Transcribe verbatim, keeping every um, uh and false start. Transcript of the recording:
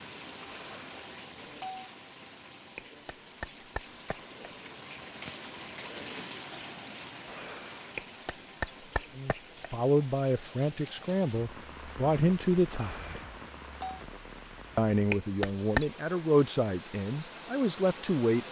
followed by a frantic scramble, brought him to the top. Dining with a young woman at a roadside inn, I was left to wait